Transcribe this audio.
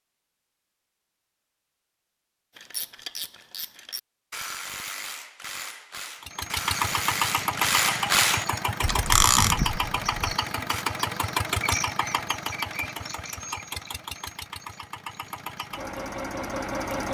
(no speech)